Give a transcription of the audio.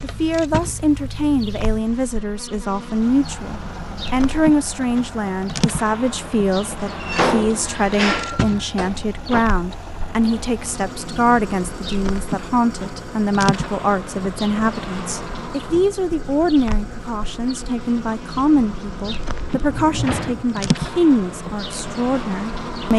The fear thus entertained of alien visitors is often mutual. Entering a strange land, the savage feels that he is treading enchanted ground, and he takes steps to guard against the demons that haunt it and the magical arts of its inhabitants. If these are the ordinary precautions taken by common people, the precautions taken by kings are extraordinary.